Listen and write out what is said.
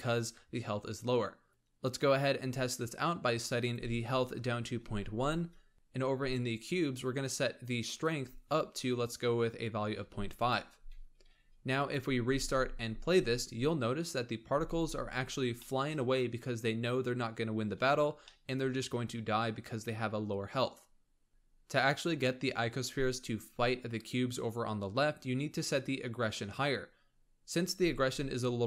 because the health is lower. Let's go ahead and test this out by setting the health down to 0.1. And over in the cubes, we're going to set the strength up to, let's go with a value of 0.5. Now, if we restart and play this, you'll notice that the particles are actually flying away because they know they're not going to win the battle, and they're just going to die because they have a lower health. To actually get the icospheres to fight the cubes over on the left, you need to set the aggression higher. Since the aggression is a little